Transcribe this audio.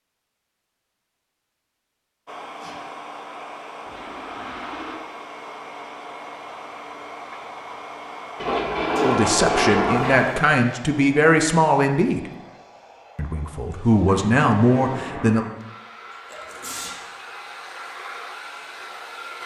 Deception in that kind to be very small indeed. Wingfold, who was now more than a